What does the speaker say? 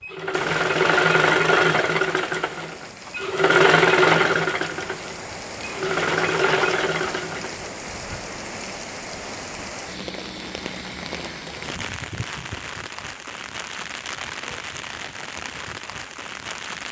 (no speech)